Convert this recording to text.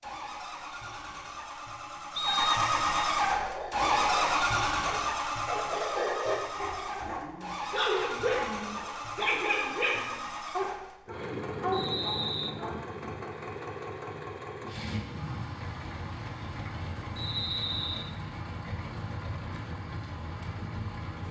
(no speech)